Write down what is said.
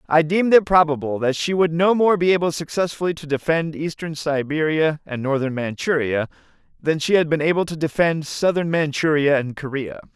I deemed it probable that she would no more be able successfully to defend eastern Siberia and northern Manchuria than she had been able to defend southern Manchuria and Korea.